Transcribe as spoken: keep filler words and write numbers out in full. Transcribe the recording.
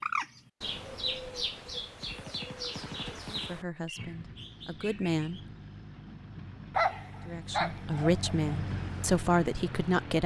For her husband, a good man, direction, a rich man, so far that he could not get